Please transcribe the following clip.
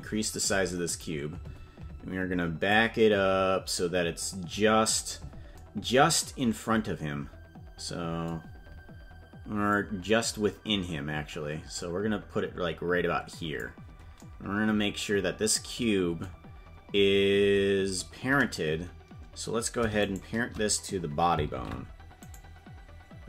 increase the size of this cube. And we are going to back it up so that it's just in front of him. So, or just within him, actually. So we're going to put it like right about here. And we're going to make sure that this cube is parented. So let's go ahead and parent this to the body bone.